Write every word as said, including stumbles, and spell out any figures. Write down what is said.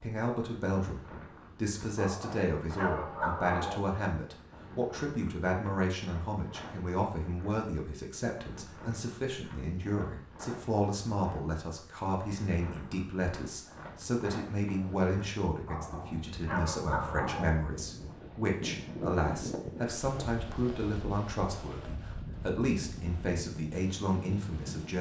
King Albert of Belgium, dispossessed today of his all and banished to a hamlet, what tribute of admiration and homage can we offer him worthy of his acceptance and sufficiently enduring? As of flawless marble let us carve his name in deep letters, so that it may be well insured against the fugitiveness of our French memories, which, alas, have sometimes proved a little untrustworthy, at least in face of the age-long infamies of Germany.